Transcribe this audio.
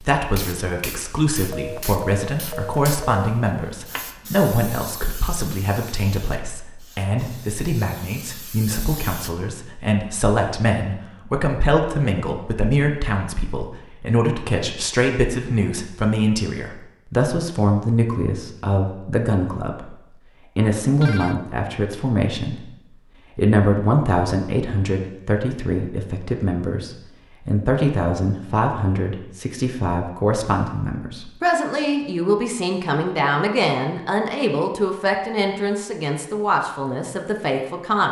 That was reserved exclusively for resident or corresponding members. No one else could possibly have obtained a place, and the city magnates, municipal councilors, and select men were compelled to mingle with the mere townspeople in order to catch stray bits of news from the interior. Thus was formed the nucleus of the Gun Club. In a single month after its formation, it numbered 1,833 effective members and 30,565 corresponding members. Presently, you will be seen coming down again, unable to effect an entrance against the watchfulness of the faithful convicts.